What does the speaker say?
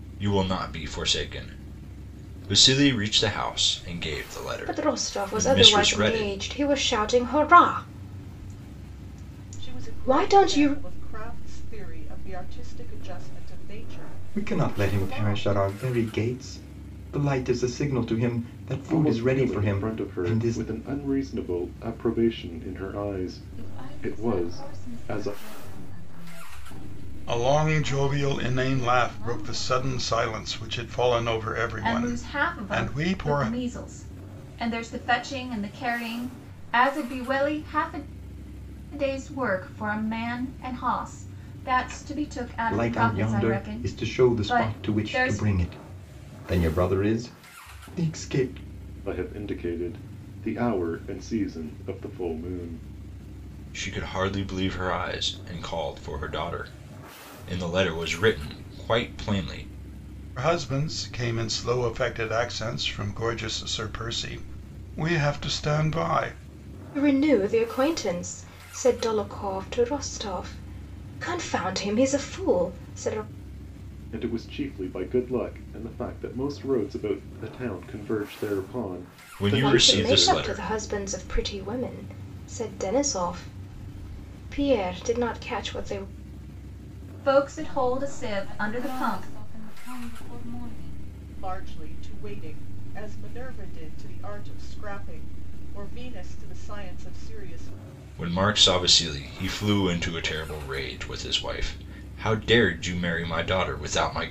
You will not be forsaken." Vasily reached the house and gave the letter. But Rostov was otherwise engaged. He was shouting, "Hurrah!" Why don't you... We cannot let him perish at our very gates. The light is a signal to him that food is ready for him. In front of her, with an unreasonable approbation in her eyes, it was as a long, jovial, inane laugh broke the sudden silence which had fallen over everyone. And lose half of them with the measles. And there's the fetching and the carrying, as it be welly half a day's work for a man and hoss. That's to be took out of the profits, I reckon. Is to show the spot to which to bring it. Then your brother is the escaped. I have indicated the hour and season of the full moon. She could hardly believe her eyes and called for her daughter. In the letter was written quite plainly. Her husband's came in slow affected accents from gorgeous Sir Percy. "We have to stand by." "Renew the acquaintance," said Dólokhov to Rostov. "Confound him, he's a fool," said And it was chiefly by good luck and the fact that most roads about the town converged thereupon. "When you receive this letter..." to the husbands of pretty women," said Denísov. Pierre did not catch what they were. "Folks that hold a sieve under the pump." Largely to waiting, as Minerva did to the art of scrapping, or Venus to the science of serious. When Mark saw Vasily, he flew into a terrible rage with his wife. "How dared you marry my daughter without my